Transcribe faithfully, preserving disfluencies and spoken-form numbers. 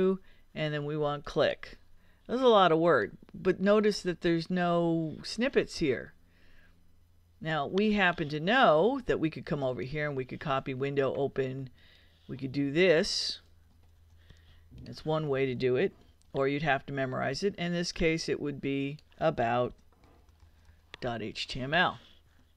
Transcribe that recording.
and then we want click. That's a lot of work, but notice that there's no snippets here. Now, we happen to know that we could come over here and we could copy window open. We could do this. That's one way to do it, or you'd have to memorize it. In this case, it would be about .html.